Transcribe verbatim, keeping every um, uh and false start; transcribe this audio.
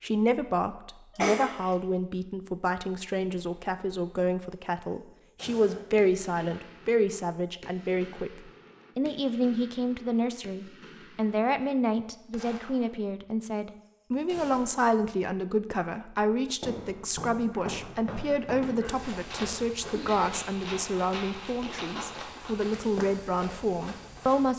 She never barked, never howled when beaten for biting strangers or Kaffirs or going for the cattle. She was very silent, very savage, and very quick. In the evening he came to the nursery, and there at midnight the dead queen appeared and said, "Moving along silently under good cover, I reached a thick scrubby bush and peered over the top of it to search the grass under the surrounding thorn trees for the little red-brown form. Oh, must